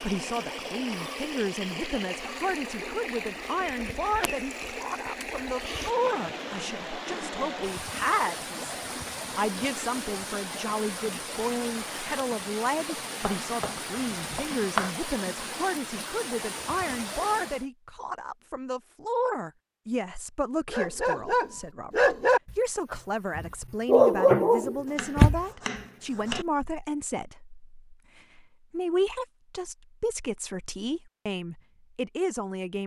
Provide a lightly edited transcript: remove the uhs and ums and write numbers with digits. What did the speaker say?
But he saw the clean fingers and hit them as hard as he could with an iron bar that he brought up from the floor. I should just hope we had. I'd give something for a jolly good boiling kettle of lead, but he saw the clean fingers and hit them as hard as he could with an iron bar that he caught up from the floor. Yes, but look here, Squirrel, said Robert. You're so clever at explaining about invisibleness and all that. She went to Martha and said, "May we have just biscuits for tea?" It is only a game